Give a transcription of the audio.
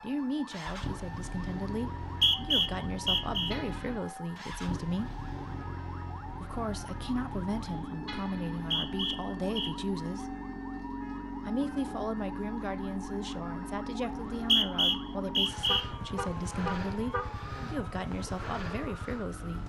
"Dear me, child," she said discontentedly. "You have gotten yourself up very frivolously, it seems to me. Of course, I cannot prevent him from promenading on our beach all day if he chooses." I meekly followed my grim guardians to the shore and sat dejectedly on my rug while they paced the sea. She said discontentedly, "You have gotten yourself up very frivolously,